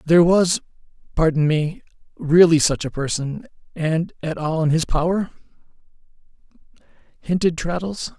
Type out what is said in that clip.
There was, pardon me, really such a person, and at all in his power? Hinted Traddles.